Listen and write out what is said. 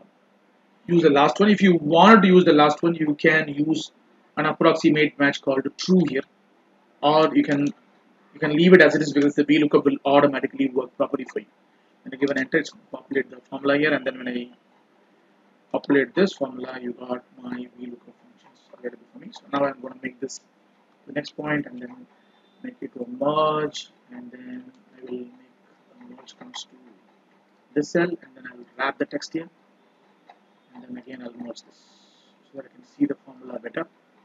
use the last one. If you wanted to use the last one, you can use an approximate match called true here, or you can leave it as it is, because the VLOOKUP will automatically work properly for you. When I give an enter, it's going to populate the formula here, and then when I populate this formula, you got my VLOOKUP functions available for me. So now I'm going to make this the next point, and then make it to a merge, and then I will make the merge comes to this cell, and then I will wrap the text here, and then again I'll merge this so that I can see the formula better.